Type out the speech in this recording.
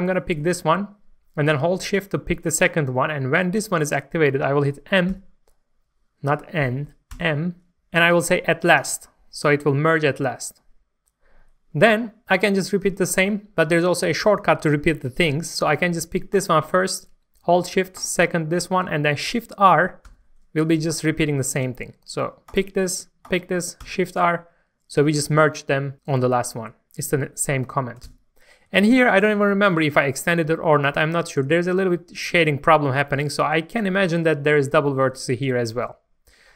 I'm gonna pick this one and then hold shift to pick the second one, and when this one is activated I will hit M, not N, M, and I will say at last, so it will merge at last. Then I can just repeat the same, but there's also a shortcut to repeat the things, so I can just pick this one first, hold shift, second this one, and then shift R will be just repeating the same thing. So pick this, shift R, so we just merge them on the last one. It's the same comment. And here I don't even remember if I extended it or not, I'm not sure. There's a little bit shading problem happening, so I can imagine that there is double vertex here as well.